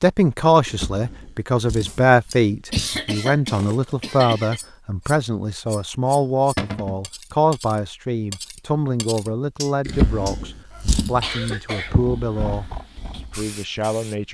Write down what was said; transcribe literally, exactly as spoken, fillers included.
Stepping cautiously because of his bare feet, he went on a little farther and presently saw a small waterfall caused by a stream tumbling over a little ledge of rocks and splashing into a pool below. To prove the shallow nature